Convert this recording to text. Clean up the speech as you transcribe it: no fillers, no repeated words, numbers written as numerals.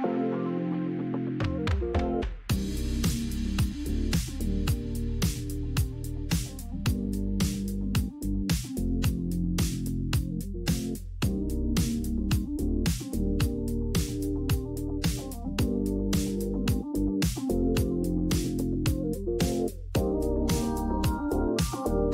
(no speech)